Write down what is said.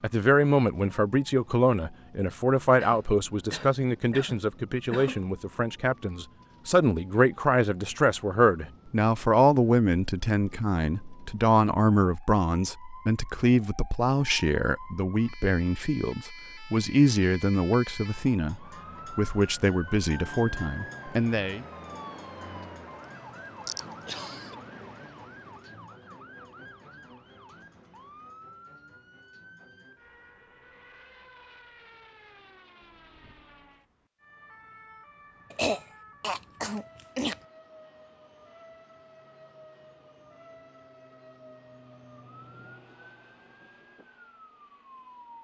At the very moment when Fabrizio Colonna, in a fortified outpost, was discussing the conditions of capitulation with the French captains, suddenly great cries of distress were heard. Now for all the women to tend kine, to don armor of bronze, and to cleave with the plowshare the wheat-bearing fields, was easier than the works of Athena, with which they were busied aforetime. And they,